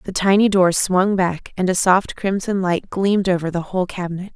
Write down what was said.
The tiny door swung back, and a soft crimson light gleamed over the whole cabinet.